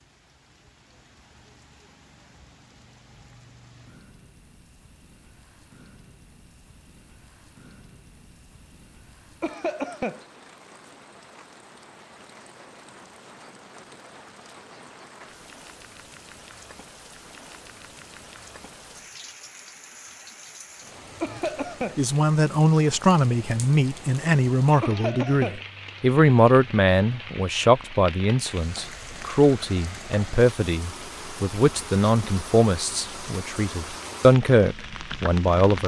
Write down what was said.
is one that only astronomy can meet in any remarkable degree. Every moderate man was shocked by the insolence, cruelty and perfidy with which the nonconformists were treated. Dunkirk, won by Oliver.